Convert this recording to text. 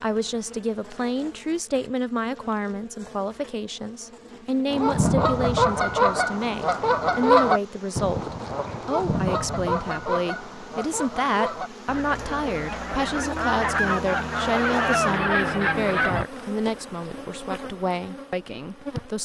I was just to give a plain, true statement of my acquirements and qualifications, and name what stipulations I chose to make, and then await the result. Oh, I explained happily. It isn't that. I'm not tired. Patches of clouds gathered, shining out the sun, making it very dark, and the next moment were swept away. Biking. Though